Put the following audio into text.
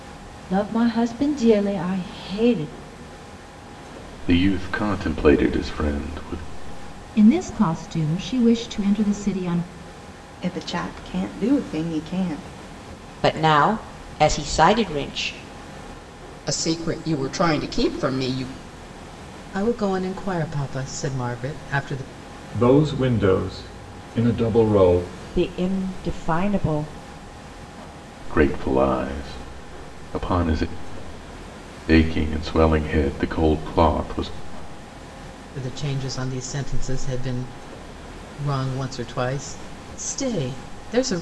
Loved my husband dearly, I hated him. The youth contemplated his friend with... In this costume, she wished to enter the city on... If a chap can't do a thing, he can't. But now, as he sighted Wrench... A secret you were trying to keep from me, you... I will go and inquire, Papa, said Margaret, after the... Those windows, in a double row... The indefinable... Grateful eyes. Upon his aching and swelling head, the cold cloth was... The changes on these sentences had been wrong once or twice. Stay, there's a...